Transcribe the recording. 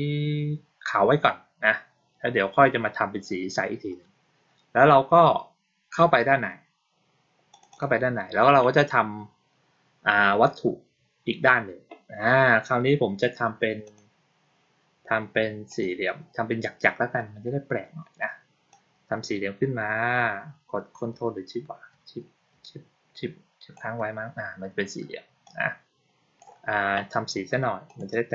ขาวไว้ก่อนนะแล้วเดี๋ยวค่อยจะมาทำเป็นสีใสอีกทีนึงแล้วเราก็เข้าไปด้านไหนแล้วเราก็จะทำวัตถุอีกด้านหนึ่งคราวนี้ผมจะทำเป็นสี่เหลี่ยมทำเป็นหยักๆแล้วกันมันจะได้แปลกหน่อยนะทำสี่เหลี่ยมขึ้นมากด Ctrl หรือชิปค้างไว้มั้งมันเป็นสี่เหลี่ยมนะทำสีซะหน่อยมันจะได้